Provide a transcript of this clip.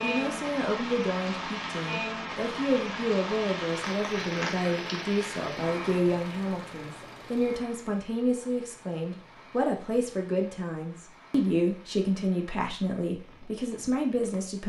Using open the door and peeked in. If you or villagers had ever been invited to do so by the gay young Hamiltons, then your tongue spontaneously exclaimed, "What a place for good times!" "You," she continued passionately, "because it's my business to